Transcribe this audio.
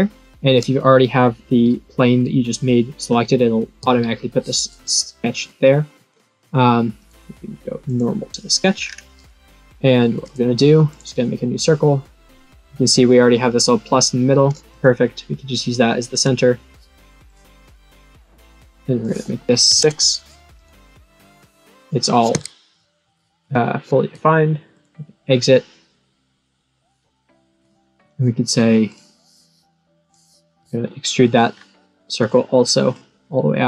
And if you already have the plane that you just made selected, it'll automatically put the sketch there. You can go normal to the sketch. And what we're going to do is going to make a new circle. You can see we already have this little plus in the middle. Perfect. We can just use that as the center. And we're going to make this 6. It's all fully defined. Exit. And we could say, I'm going to extrude that circle also all the way out.